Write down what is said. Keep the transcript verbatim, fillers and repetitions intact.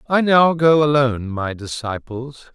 I now go alone, my disciples,